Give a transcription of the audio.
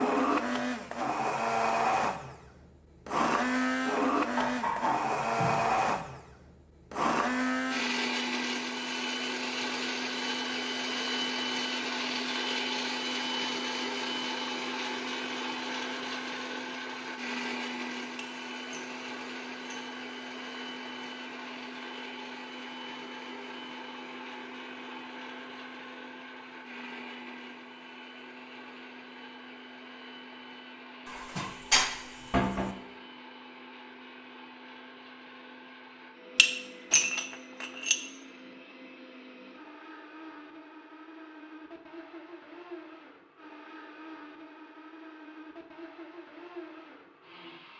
(no speech)